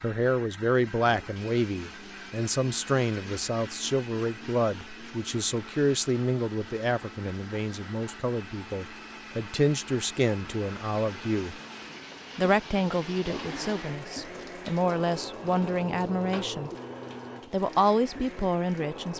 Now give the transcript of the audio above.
Her hair was very black and wavy, and some strain of the South's chivalric blood, which is so curiously mingled with the African in the veins of most colored people, had tinged her skin to an olive hue. The rectangle viewed it with soberness, and more or less wondering admiration. There will always be poor and rich and